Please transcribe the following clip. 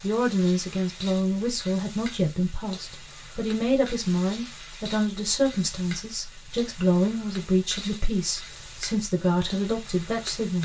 The ordinance against blowing a whistle had not yet been passed, but he made up his mind that under the circumstances Jack's blowing was a breach of the peace, since the guard had adopted that signal.